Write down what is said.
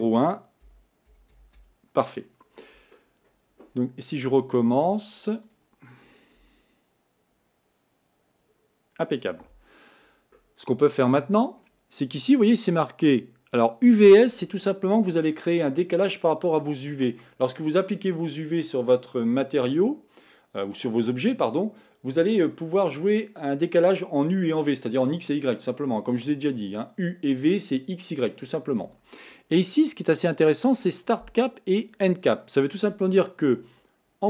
0,1. Parfait. Donc, si je recommence, impeccable. Ce qu'on peut faire maintenant, c'est qu'ici, vous voyez, c'est marqué. Alors, UVS, c'est tout simplement que vous allez créer un décalage par rapport à vos UV. Lorsque vous appliquez vos UV sur votre matériau, ou sur vos objets, pardon, vous allez pouvoir jouer un décalage en U et en V, c'est-à-dire en X et Y, tout simplement. Comme je vous ai déjà dit, hein, U et V, c'est X, Y, tout simplement. Et ici, ce qui est assez intéressant, c'est Start Cap et End Cap. Ça veut tout simplement dire que, en